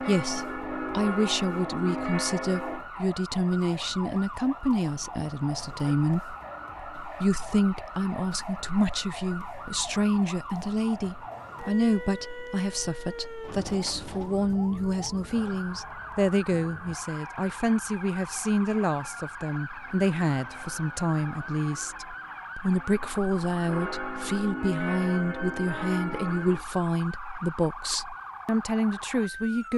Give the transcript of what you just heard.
Yes, I wish I would reconsider your determination and accompany us, added Mr. Damon. You think I'm asking too much of you, a stranger and a lady. I know, but I have suffered. That is, for one who has no feelings. There they go, he said. I fancy we have seen the last of them, and they had, for some time at least. When the brick falls out, feel behind with your hand and you will find the box. I'm telling the truth, will you go